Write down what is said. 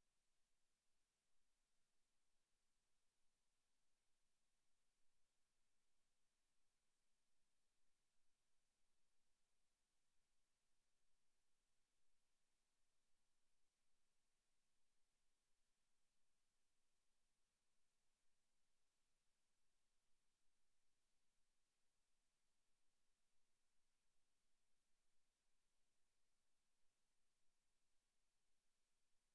(no speech)